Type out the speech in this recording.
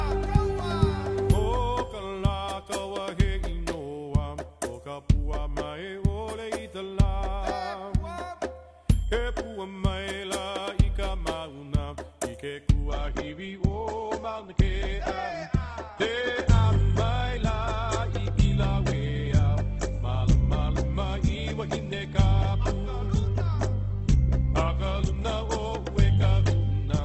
(no speech)